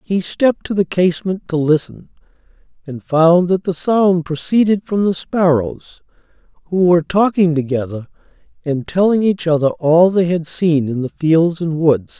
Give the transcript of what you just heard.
He stepped to the casement to listen, and found that the sound proceeded from the sparrows, who were talking together and telling each other all they had seen in the fields and woods.